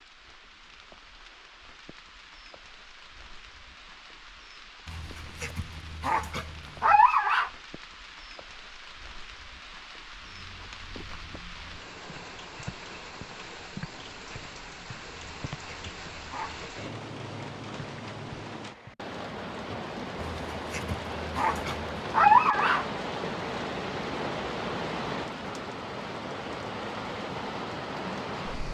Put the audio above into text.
(no speech)